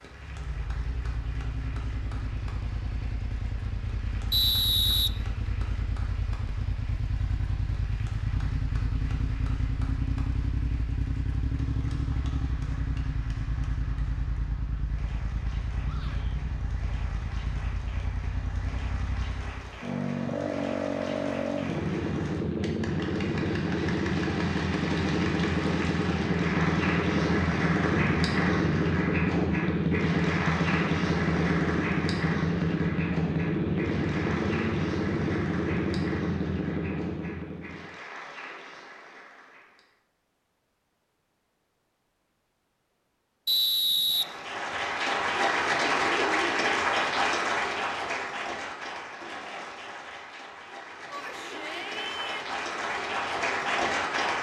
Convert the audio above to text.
(no speech)